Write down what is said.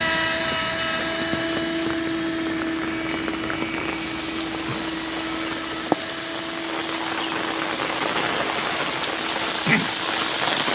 (no speech)